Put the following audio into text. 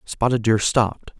Spotted Deer stopped.